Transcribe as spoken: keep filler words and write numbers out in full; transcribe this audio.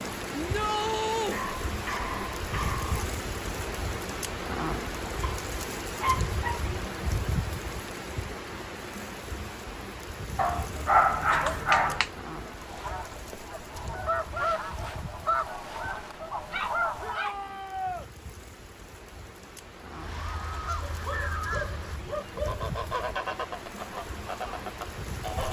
(no speech)